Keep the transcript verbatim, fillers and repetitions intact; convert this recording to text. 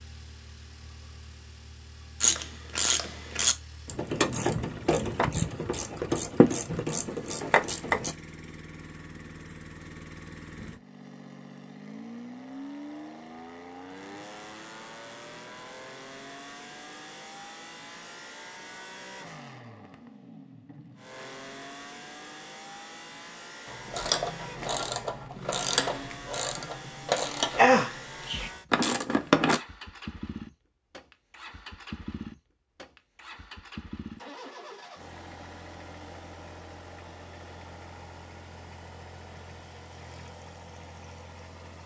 Ah!